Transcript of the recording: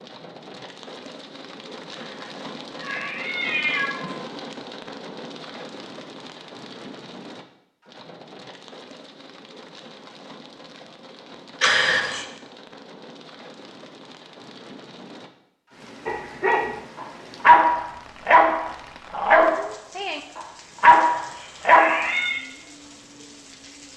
(no speech)